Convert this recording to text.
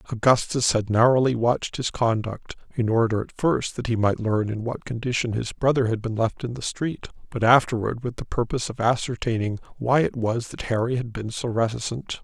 Augustus had narrowly watched his conduct, in order at first that he might learn in what condition his brother had been left in the street, but afterward with the purpose of ascertaining why it was that Harry had been so reticent.